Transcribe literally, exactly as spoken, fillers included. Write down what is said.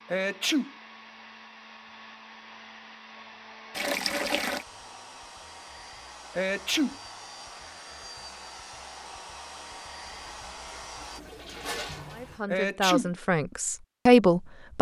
Achoo! Achoo! Five hundred thousand francs. Cable.